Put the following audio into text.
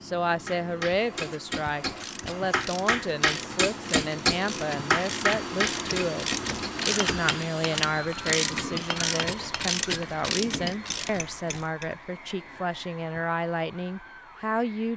So I say hooray for the strike, and let Thornton and Slickson and Tampa and their set list to it. It is not merely an arbitrary decision of theirs, come to without reason." "There," said Margaret, her cheek flushing and her eye lightening, "how you